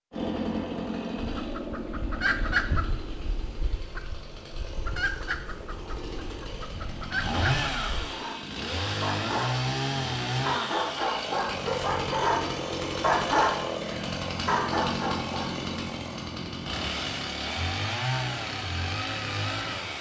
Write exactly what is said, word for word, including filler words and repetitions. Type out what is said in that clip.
(no speech)